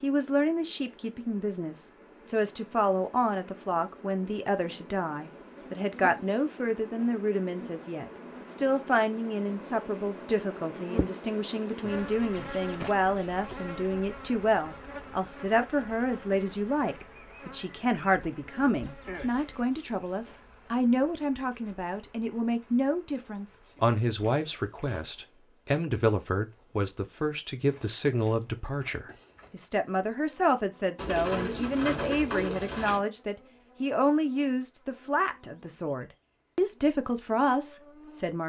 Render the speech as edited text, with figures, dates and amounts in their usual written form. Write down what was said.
He was learning the sheep keeping business, so as to follow on at the flock when the other should die, but had got no further than the rudiments as yet, still finding an insuperable difficulty in distinguishing between doing a thing well enough and doing it too well. "I'll sit up for her as late as you like, but she can hardly be coming." "It's not going to trouble us. I know what I'm talking about, and it will make no difference." On his wife's request, M. de Villefort was the first to give the signal of departure. His stepmother herself had said so, and even Miss Avery had acknowledged that he only used the flat of the sword. "It is difficult for us," said Marguerite.